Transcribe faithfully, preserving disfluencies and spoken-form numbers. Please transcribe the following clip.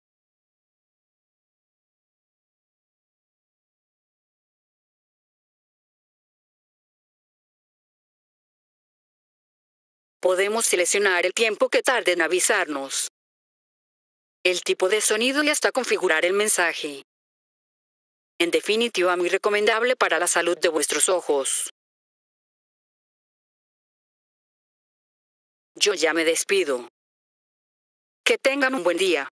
Podemos seleccionar el tiempo que tarde en avisarnos, el tipo de sonido y hasta configurar el mensaje. En definitiva, muy recomendable para la salud de vuestros ojos. Yo ya me despido. Que tengan un buen día.